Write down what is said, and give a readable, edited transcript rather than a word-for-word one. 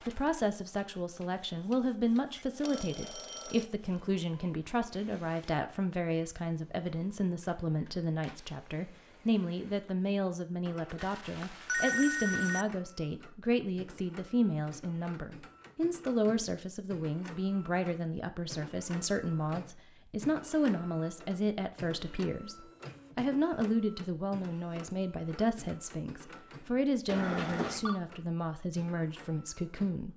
The process of sexual selection will have been much facilitated, if the conclusion can be trusted arrived at from various kinds of evidence in the supplement to the Knights chapter, namely, that the males of many Lepidoptera, at least in the imago state, greatly exceed the females in number. Hence the lower surface of the wings being brighter than the upper surface in certain moths is not so anomalous as it at first appears. I have not alluded to the well-known noise made by the death's head sphinx, for it is generally heard soon after the moth has emerged from its cocoon.